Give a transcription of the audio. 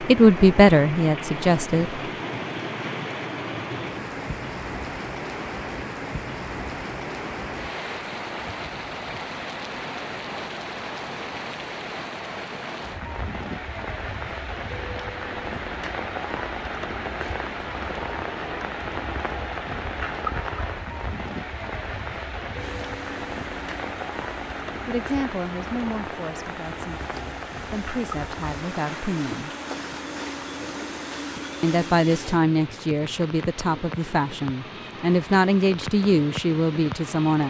It would be better, he had suggested. But example has no more force without sympathy than precept had without opinion. "And that by this time next year she'll be the top of the fashion; and if not engaged to you, she will be to some one."